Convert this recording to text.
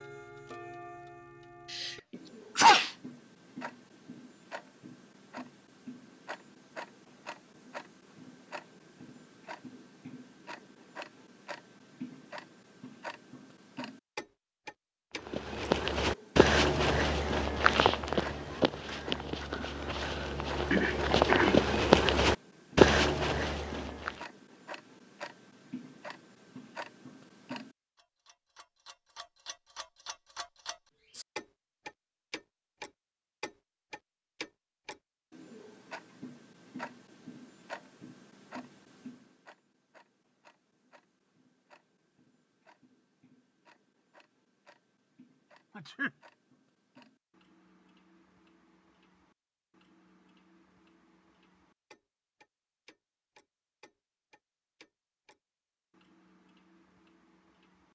(no speech)